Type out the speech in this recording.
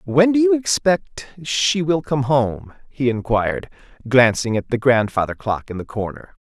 "When do you expect she will come home?" he inquired, glancing at the grandfather clock in the corner.